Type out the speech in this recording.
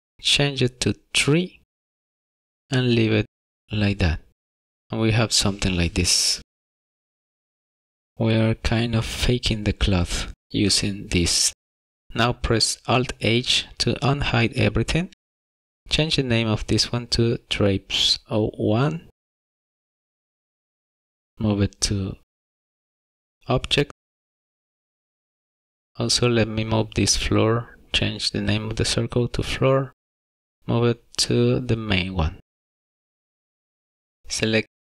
change it to 3 and leave it like that. And we have something like this. We are kind of faking the cloth using this. Now press Alt-H to unhide everything. Change the name of this one to Drapes 01. Move it to Object. Also let me move this floor. Change the name of the circle to Floor. Move it to the main one. Select